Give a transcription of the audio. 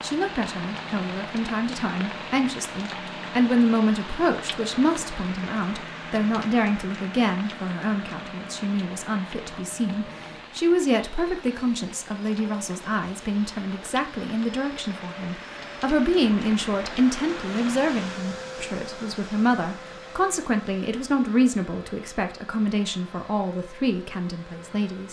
She looked at him, however, from time to time, anxiously, and when the moment approached which must point him out, though not daring to look again, for her own countenance she knew was unfit to be seen, she was yet perfectly conscious of Lady Russell's eyes being turned exactly in the direction for him, of her being, in short, intently observing him. Charlotte was with her mother. Consequently, it was not reasonable to expect accommodation for all the 3 Camden Place ladies.